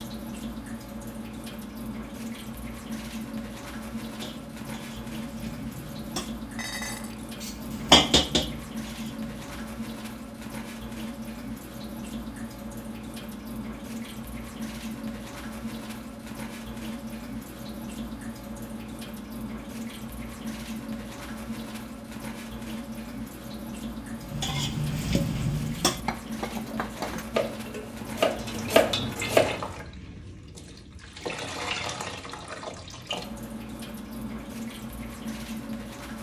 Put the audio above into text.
(no speech)